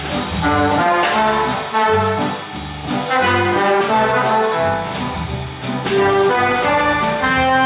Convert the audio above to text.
(no speech)